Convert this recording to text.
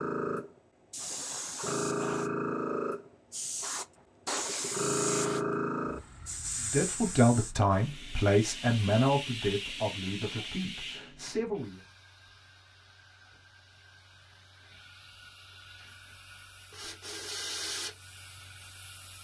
This will tell the time, place and manner of the death of Louis XV. Several years.